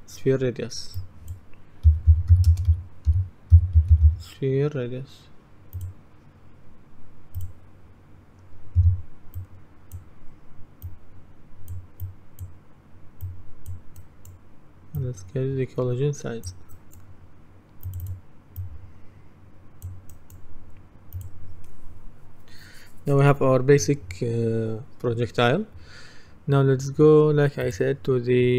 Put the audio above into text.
sphere radius. And the scale is ecology in size. Now we have our basic projectile. Now let's go, like I said, to the